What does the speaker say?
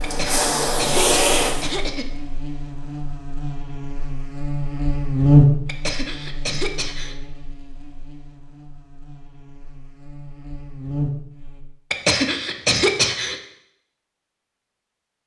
(no speech)